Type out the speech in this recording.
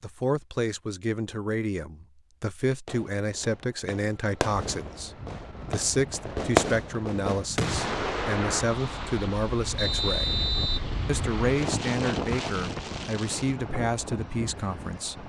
The 4th place was given to radium, the 5th to antiseptics and antitoxins, the 6th to spectrum analysis, and the 7th to the marvelous X-ray. Mr. Ray Stannard Baker, I received a pass to the Peace Conference.